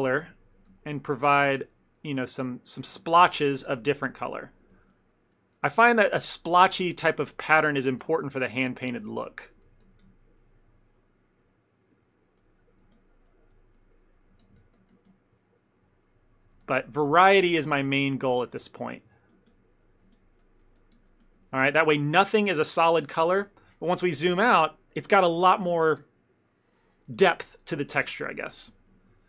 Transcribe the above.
color and provide, you know, some splotches of different color. I find that a splotchy type of pattern is important for the hand-painted look. But variety is my main goal at this point. All right, that way nothing is a solid color, but once we zoom out, it's got a lot more depth to the texture, I guess.